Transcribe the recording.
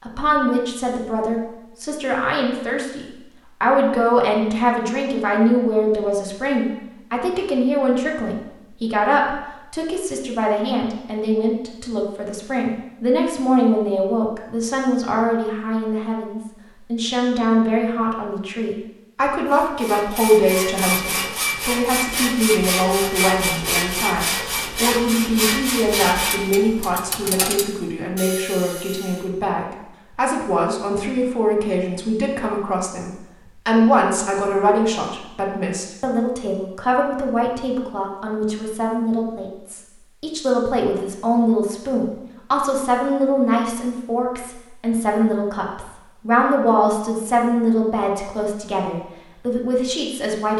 Upon which said the brother, "Sister, I am thirsty. I would go and have a drink if I knew where there was a spring. I think I can hear one trickling." He got up, took his sister by the hand, and they went to look for the spring. The next morning when they awoke, the sun was already high in the heavens, and shone down very hot on the tree. "I could not give up whole days to hunting, so we have to keep moving along with the wagons all the time. It would be easy enough in many parts to locate the kudu and make sure of getting a good bag. As it was, on 3 or 4 occasions we did come across them, and once I got a running shot, but missed." A little table covered with a white tablecloth on which were 7 little plates, each little plate with its own little spoon, also 7 little knives and forks, and 7 little cups. Round the walls stood 7 little beds close together, with sheets as white